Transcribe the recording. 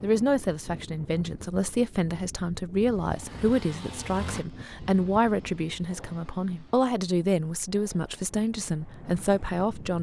There is no satisfaction in vengeance unless the offender has time to realise who it is that strikes him and why retribution has come upon him. All I had to do then was to do as much for Stangerson and so pay off John